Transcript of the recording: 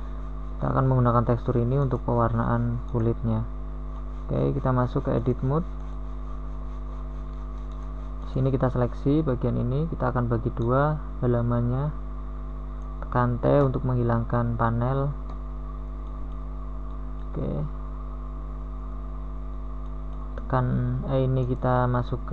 Kita akan menggunakan tekstur ini untuk pewarnaan kulitnya. Oke, kita masuk ke edit mode. Sini kita seleksi bagian ini, kita akan bagi dua halamannya. Tekan T untuk menghilangkan panel. Oke, tekan E ini kita masuk ke